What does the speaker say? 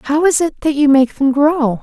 How is it that you make them grow?